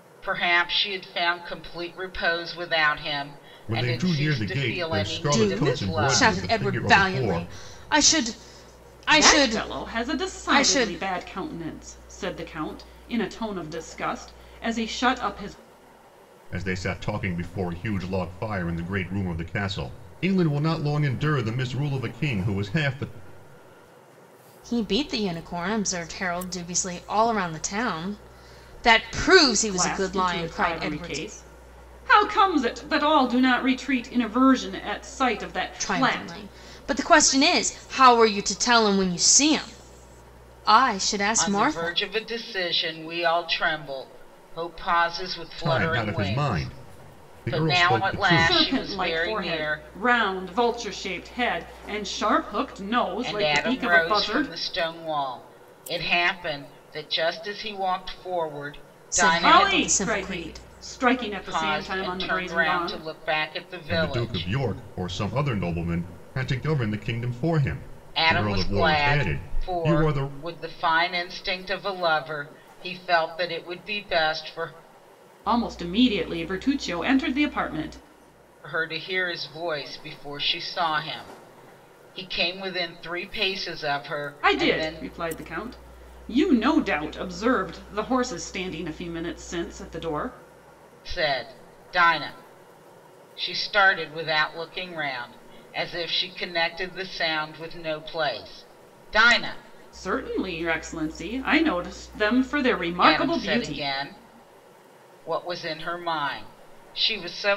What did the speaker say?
Perhaps she had found complete repose without him, and had ceased to feel any need of his love. Shouted Edward valiantly. I should... That fellow has a decidedly bad countenance, said the Count, in a tone of disgust, as he shut up his... As they sat talking before a huge log fire in the great room of the castle. England will not long endure the misrule of a king who was half the... He beat the unicorn, observed Harold dubiously, all around the town. That proves he was a good lion, cried Edward. How comes it that all do not retreat in aversion at sight of that flat? But the question is, how are you to tell him when you see him? I should ask Martha. On the verge of a decision, we all tremble. Hope pauses with fluttering wings. But now at last she was very near. Round, vulture-shaped head, and sharp-hooked nose and like the beak of a buzzard. From the stone wall. It happened that just as he walked forward, Dinah cried he, striking at the same time on the brazen bond. To look back at the village. And the Duke of York, or some other nobleman, had to govern the kingdom for him. Adam was glad, for, with the fine instinct of a lover, he felt that it would be best for... Almost immediately, Bertuccio entered the apartment. For her to hear his voice before she saw him. He came within 3 paces of her. I did, replied the Count. You no doubt observed the horses standing a few minutes since at the door. Said Dinah. She started without looking round, as if she connected the sound with no place. Dinah. Certainly, Your Excellency. I noticed them for their remarkable beauty. Said again what was in her mind. She was so